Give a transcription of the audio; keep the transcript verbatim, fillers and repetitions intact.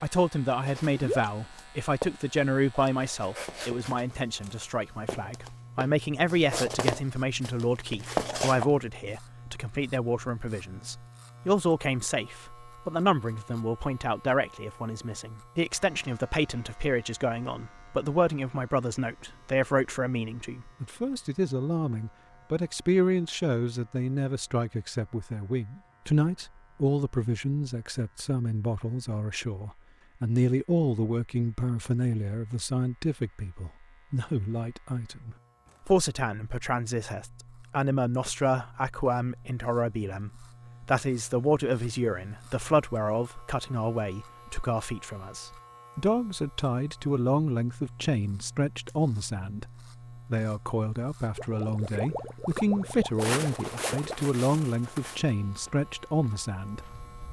I told him that I had made a vow. If I took the Generu by myself, it was my intention to strike my flag. I am making every effort to get information to Lord Keith, who I have ordered here, to complete their water and provisions. Yours all came safe, but the numbering of them will point out directly if one is missing. The extension of the patent of peerage is going on, but the wording of my brother's note, they have wrote for a meaning to. At first it is alarming, but experience shows that they never strike except with their wing. Tonight, all the provisions, except some in bottles, are ashore, and nearly all the working paraphernalia of the scientific people. No light item. Forsitan potransis est, anima nostra aquam intorobilem. That is, the water of his urine, the flood whereof, cutting our way, took our feet from us. Dogs are tied to a long length of chain stretched on the sand. They are coiled up after a long day, looking fitter already, tied to a long length of chain stretched on the sand.